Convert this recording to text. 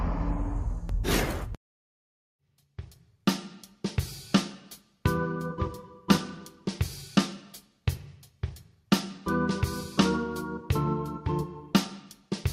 (no speech)